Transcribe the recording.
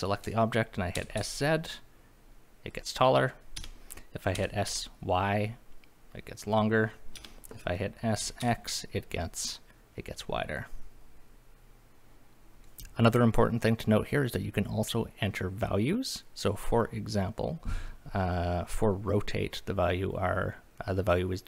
select the object and I hit SZ, it gets taller. If I hit SY, it gets longer. If I hit SX, it gets wider. Another important thing to note here is that you can also enter values. So for example, for rotate, the value is